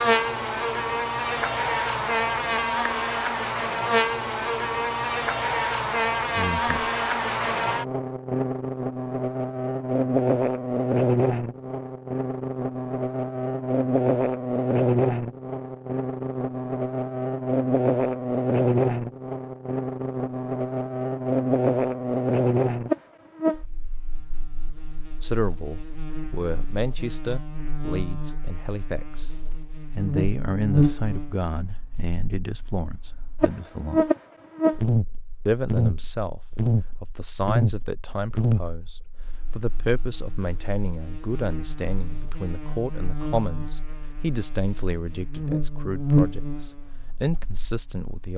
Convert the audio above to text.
Mhm. Considerable were Manchester, Leeds, and Halifax. And they are in the sight of God, and it is Florence that is the law. Observant than himself of the signs of that time proposed, for the purpose of maintaining a good understanding between the court and the commons, he disdainfully rejected as crude projects, inconsistent with the